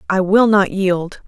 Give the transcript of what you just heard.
I will not yield.